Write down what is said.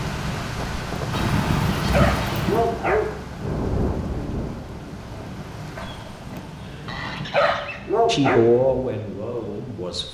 Chi Ho Wen Wo was